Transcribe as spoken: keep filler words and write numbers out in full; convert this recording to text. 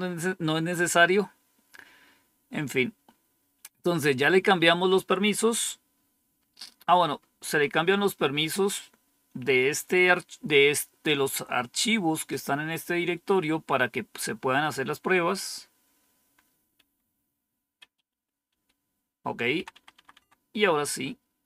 no es necesario. En fin. Entonces ya le cambiamos los permisos. Ah, bueno, se le cambian los permisos de, este, de, este, de los archivos que están en este directorio para que se puedan hacer las pruebas. Ok. Y ahora sí,